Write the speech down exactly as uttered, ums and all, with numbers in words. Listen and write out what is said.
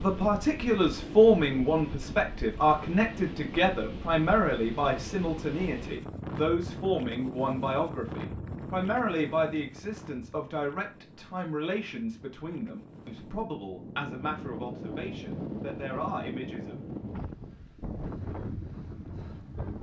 The particulars forming one perspective are connected together primarily by simultaneity, those forming one biography, primarily by the existence of direct time relations between them. It's probable, as a matter of observation, that there are images of